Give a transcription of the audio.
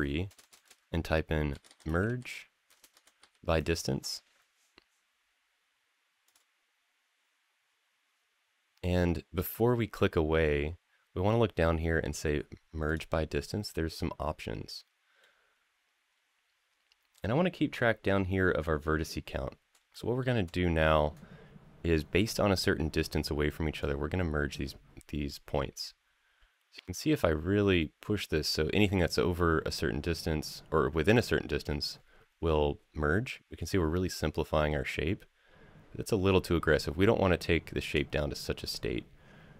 tree and type in merge by distance. And before we click away, we want to look down here and say merge by distance. There's some options. And I want to keep track down here of our vertice count. So what we're going to do now is, based on a certain distance away from each other, we're going to merge these points. So you can see if I really push this, so anything that's over a certain distance or within a certain distance will merge. We can see we're really simplifying our shape. That's a little too aggressive. We don't want to take the shape down to such a state.